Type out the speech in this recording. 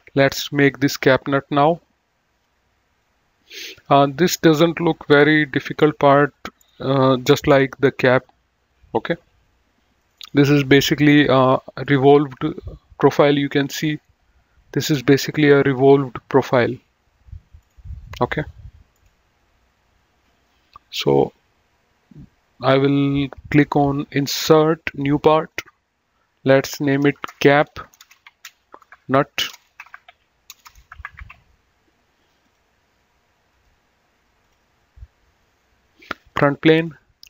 Let's make this cap nut now. This doesn't look very difficult part, just like the cap. Okay, this is basically a revolved profile. You can see this is basically a revolved profile. Okay, so I will click on insert new part. Let's name it cap nut. Front plane,